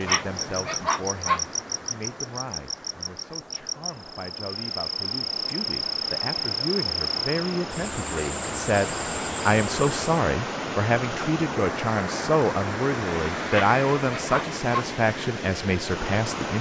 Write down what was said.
themselves before him. He made them rise, and were so charmed by Jalib al-Qulub's beauty that after viewing her very attentively, said, I am so sorry for having treated your charms so unworthily that I owe them such a satisfaction as may surpass the